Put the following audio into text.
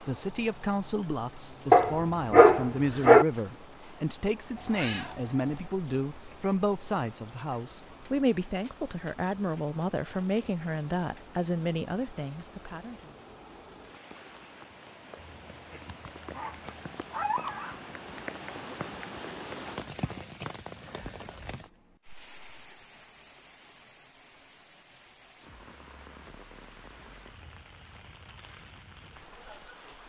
The city of Council Bluffs is 4 miles from the Missouri River and takes its name, as many people do, from both sides of the house. We may be thankful to her admirable mother for making her in that, as in many other things, a pattern to us.